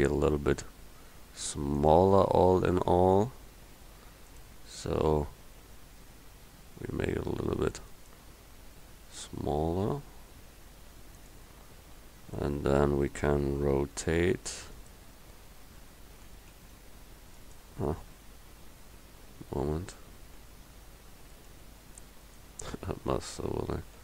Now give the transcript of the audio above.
a little bit smaller all in all, so we make it a little bit smaller, and then we can rotate. Moment. That must